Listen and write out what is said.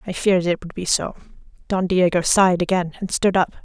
I feared it would be so. Don Diego sighed again and stood up,